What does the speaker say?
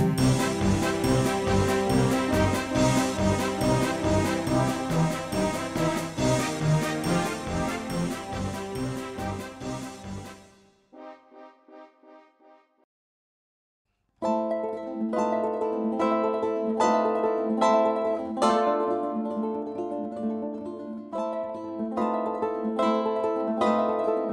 (no speech)